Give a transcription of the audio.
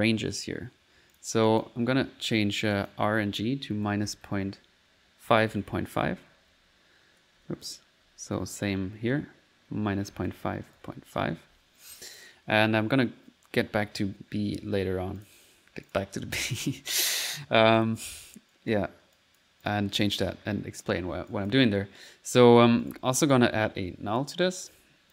ranges here. So I'm gonna change R and G to -0.5 and 0.5. Oops. So same here, -0.5, 0.5. And I'm gonna get back to B later on. Get back to the B. Yeah, and change that and explain what I'm doing there. So I'm also gonna add a null to this.